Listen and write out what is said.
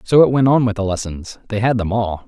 So it went on with the lessons. They had them all.